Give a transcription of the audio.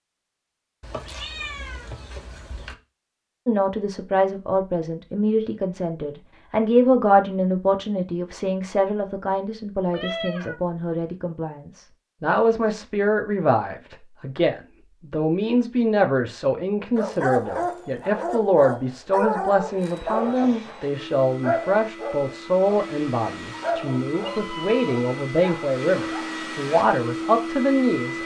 Now, to the surprise of all present, immediately consented, and gave her guardian an opportunity of saying several of the kindest and politest things upon her ready compliance. Now is my spirit revived again, though means be never so inconsiderable, yet if the Lord bestow his blessings upon them, they shall refresh both soul and body. To move with wading over Banquet River, the water was up to the knees,